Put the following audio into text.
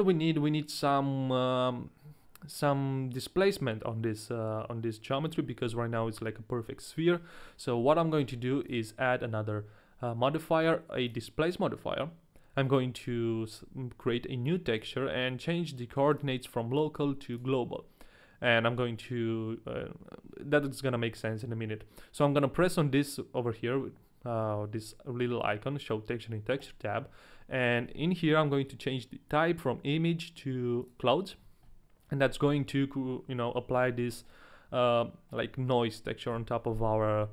we need some displacement on this geometry, because right now it's like a perfect sphere. So what I'm going to do is add another modifier, a displace modifier. I'm going to create a new texture and change the coordinates from local to global. And I'm going to, that is gonna make sense in a minute. So I'm gonna press on this over here, this little icon, show texture in texture tab. And in here, I'm going to change the type from image to clouds. And that's going to, apply this like noise texture on top of our